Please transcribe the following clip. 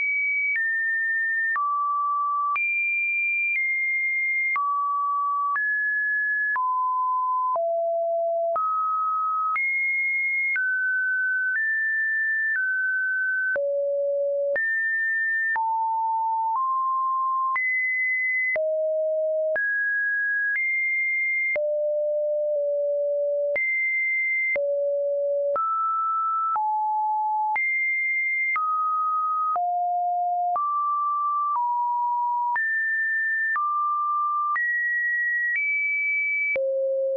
(no speech)